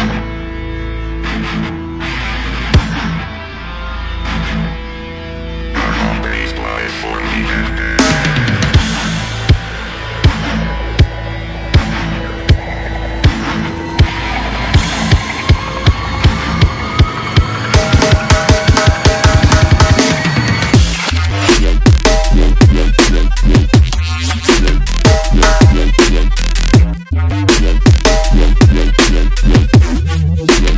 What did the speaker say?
(no speech)